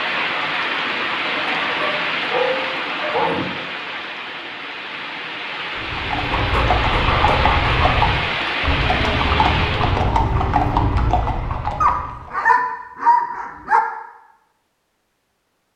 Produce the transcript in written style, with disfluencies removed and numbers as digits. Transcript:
(no speech)